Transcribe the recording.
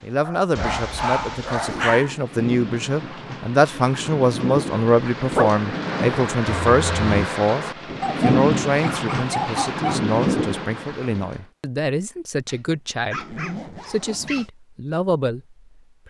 11 other bishops met at the consecration of the new bishop, and that function was most honorably performed. April 21st to May 4th, funeral train through principal cities north to Springfield, Illinois. There isn't such a good child, such a sweet, lovable,